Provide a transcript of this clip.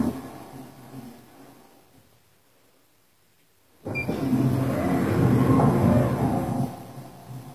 (no speech)